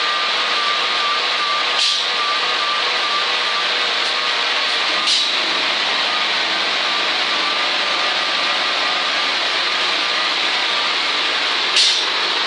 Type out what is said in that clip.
(no speech)